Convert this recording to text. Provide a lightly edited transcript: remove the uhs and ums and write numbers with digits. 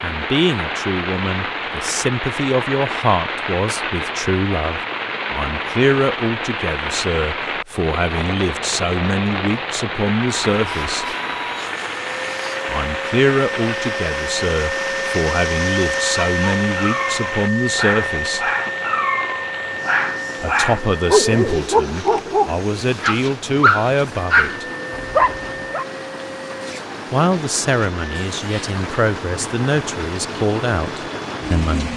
and being a true woman, the sympathy of your heart was with true love. I'm clearer altogether, sir, for having lived so many weeks upon the surface. I'm clearer altogether, sir, for having lived so many weeks upon the surface. Atop of the simpleton, I was a deal too high above it. While the ceremony is yet in progress, the notary is called out.